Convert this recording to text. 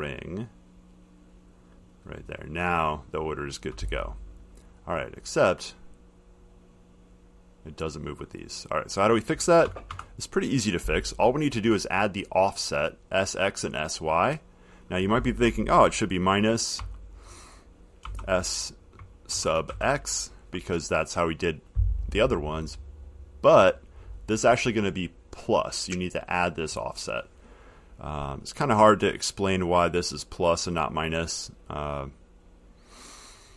ring right there. Now the order is good to go. All right, except it doesn't move with these. All right, so how do we fix that? It's pretty easy to fix. All we need to do is add the offset, SX and SY. Now you might be thinking, oh, it should be minus S sub X because that's how we did the other ones. But this is actually going to be plus. You need to add this offset. It's kind of hard to explain why this is plus and not minus.